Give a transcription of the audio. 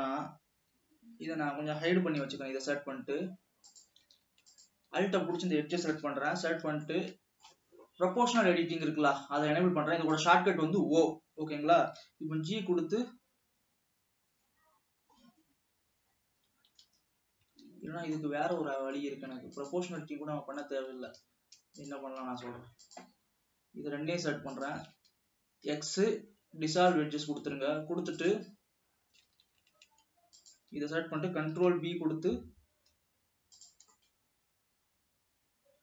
இதை நான் கொஞ்சம் ஹைட் பண்ணி வச்சுக்கிறேன். இதை செலக்ட் பண்ணிட்டு அல்ட்டை பிடிச்சி இந்த எட்ஜை செலக்ட் பண்ணுறேன். செலக்ட் பண்ணிட்டு ப்ரொபோர்ஷனல் எடிட்டிங் இருக்குல்ல, அதை எனேபிள் பண்ணுறேன். இதோட ஷார்ட்கட் வந்து ஓ. ஓகேங்களா? இப்போ ஜி கொடுத்து இல்லைன்னா இதுக்கு வேற ஒரு வழி இருக்கு. எனக்கு ப்ரொபோர்ஷனாலிட்டி கூட நம்ம பண்ண தேவையில்லை. என்ன பண்ணலாம் நான் சொல்கிறேன். இது ரெண்டையும் செலக்ட் பண்ணுறேன். எக்ஸு டிசால்வ் எட்ஜஸ் கொடுத்துருங்க. கொடுத்துட்டு இதை செலக்ட் பண்ணிட்டு கண்ட்ரோல் பி கொடுத்து